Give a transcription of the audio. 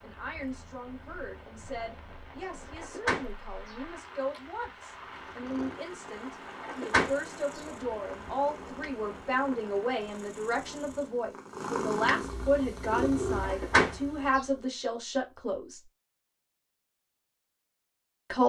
an iron-strong herd and said, "Yes, he is certainly calling. We must go at once." And in an instant, he had burst open the door, and all three were bounding away in the direction of the voice. When the last foot had got inside, the two halves of the shell shut close.